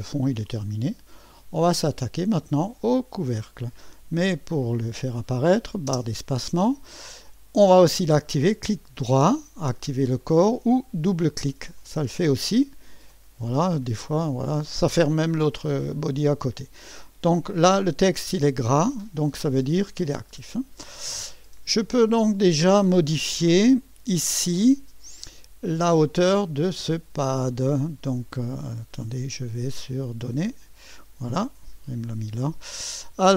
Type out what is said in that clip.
Le fond il est terminé. On va s'attaquer maintenant au couvercle. Mais pour le faire apparaître, barre d'espacement, on va aussi l'activer, clic droit, activer le corps ou double-clic. Ça le fait aussi. Voilà, des fois, voilà, ça ferme même l'autre body à côté. Donc là, le texte il est gras, donc ça veut dire qu'il est actif. Je peux donc déjà modifier ici la hauteur de ce pad. Donc attendez, je vais sur données. Voilà, il me l'a mis là. Alors,